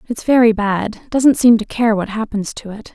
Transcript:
It's very bad. Doesn't seem to care what happens to it.